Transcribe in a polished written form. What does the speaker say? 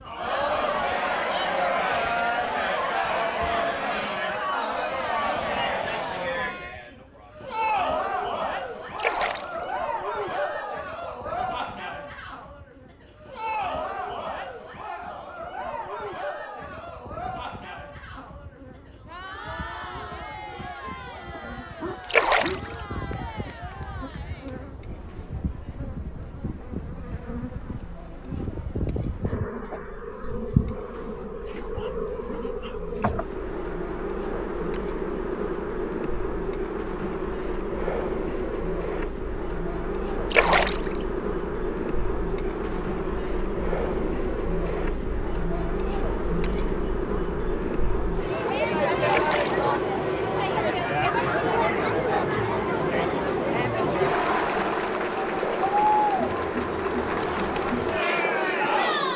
(no speech)